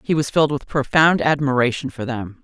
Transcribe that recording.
He was filled with profound admiration for them.